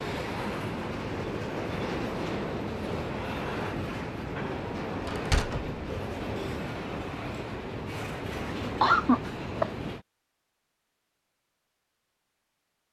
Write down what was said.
(no speech)